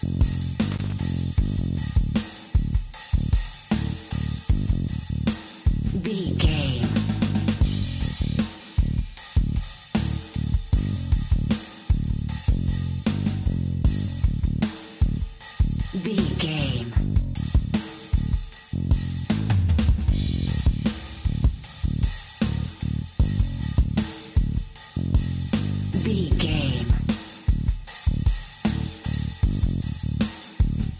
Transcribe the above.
(no speech)